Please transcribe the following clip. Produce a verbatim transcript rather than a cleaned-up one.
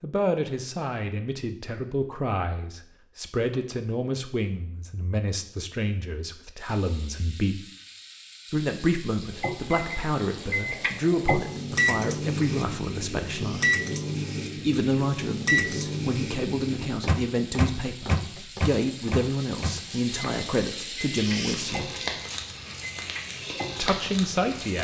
The bird at his side emitted terrible cries, spread its enormous wings, and menaced the strangers with talons and beaks. During that brief moment, the black powder it burned drew upon it the fire of every rifle in the Spanish line. Even the writer of this, when he cabled an account of the event to his paper, gave, with everyone else, the entire credit to General Wilson. Touching sight, he